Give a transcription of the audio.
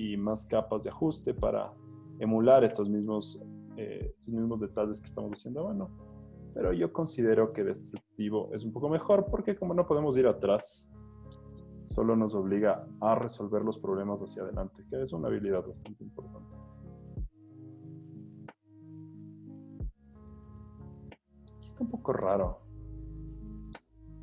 y más capas de ajuste para emular estos mismos detalles que estamos haciendo a mano. Pero yo considero que destructivo es un poco mejor porque como no podemos ir atrás, solo nos obliga a resolver los problemas hacia adelante, que es una habilidad bastante importante. Aquí está un poco raro.